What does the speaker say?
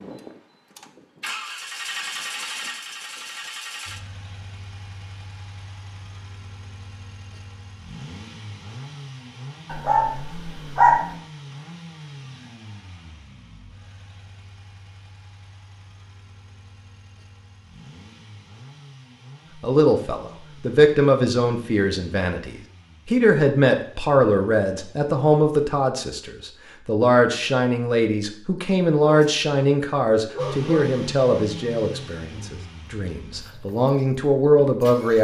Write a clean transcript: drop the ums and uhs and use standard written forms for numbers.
A little fellow, the victim of his own fears and vanities. Peter had met parlor Reds at the home of the Todd sisters, the large shining ladies who came in large shining cars to hear him tell of his jail experiences, dreams belonging to a world above reality.